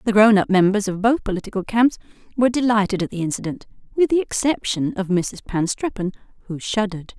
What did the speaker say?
The grown-up members of both political camps were delighted at the incident, with the exception of Mrs. Panstreppon, who shuddered.